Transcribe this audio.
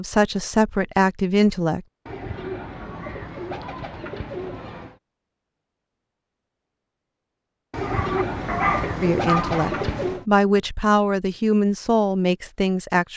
such a separate active intellect. Your intellect, by which power the human soul makes things actual.